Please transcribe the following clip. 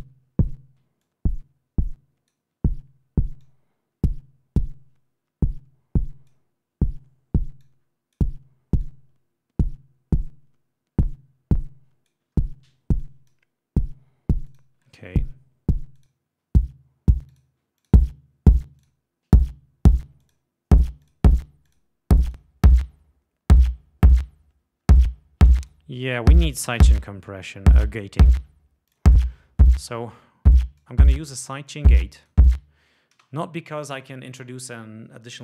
Okay. Yeah, we need sidechain compression, gating. So I'm going to use a sidechain gate, not because I can introduce an additional